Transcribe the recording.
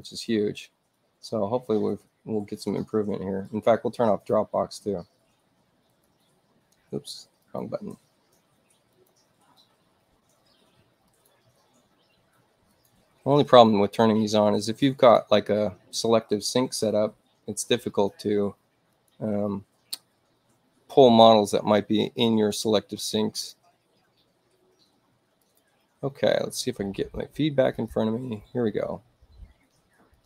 which is huge. So hopefully we'll get some improvement here. In fact, we'll turn off Dropbox too. Oops, wrong button. The only problem with turning these on is if you've got like a selective sync set up, it's difficult to pull models that might be in your selective syncs. Okay, let's see if I can get my feedback in front of me. Here we go.